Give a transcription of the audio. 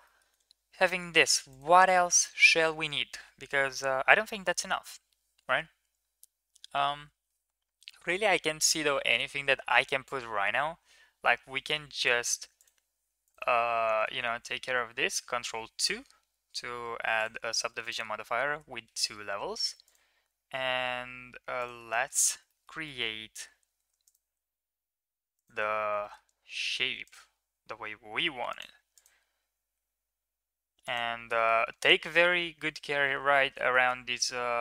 having this, what else shall we need? Because I don't think that's enough, right? Really, I can't see though anything that I can put right now. Like we can just you know, take care of this, Ctrl+2 to add a subdivision modifier with 2 levels, and let's create the shape the way we want it. And take very good care right around this